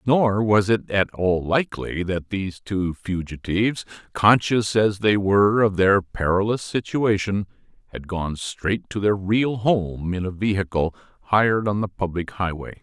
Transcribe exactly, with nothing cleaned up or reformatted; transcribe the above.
Nor was it at all likely that these two fugitives, conscious as they were of their perilous situation, had gone straight to their real home in a vehicle hired on the public highway.